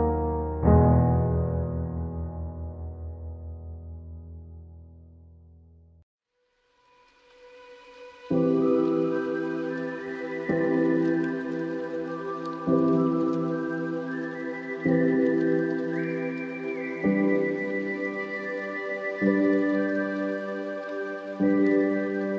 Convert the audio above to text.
(no speech)